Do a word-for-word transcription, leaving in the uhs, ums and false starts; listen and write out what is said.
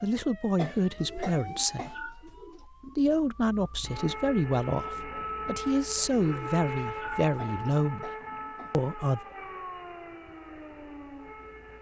The little boy heard his parents say, "The old man opposite is very well off, but he is so very, very lonely." Or other